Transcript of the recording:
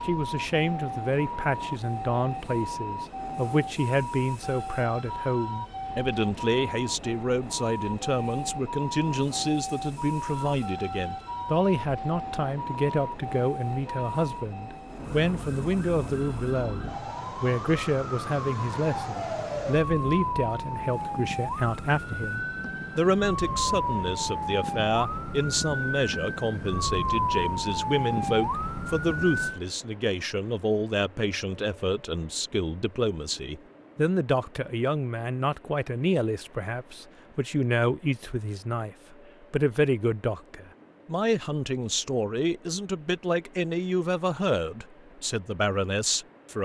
She was ashamed of the very patches and darn places of which she had been so proud at home. Evidently, hasty roadside interments were contingencies that had been provided against. Dolly had not time to get up to go and meet her husband, when from the window of the room below, where Grisha was having his lesson, Levin leaped out and helped Grisha out after him. The romantic suddenness of the affair in some measure compensated James's womenfolk for the ruthless negation of all their patient effort and skilled diplomacy. Then the doctor, a young man, not quite a nihilist perhaps, which you know eats with his knife, but a very good doctor. "My hunting story isn't a bit like any you've ever heard," said the Baroness,